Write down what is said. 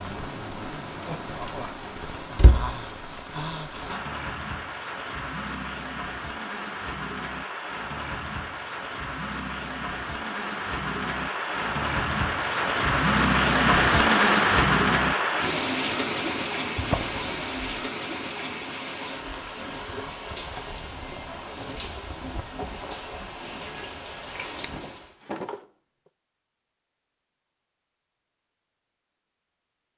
(no speech)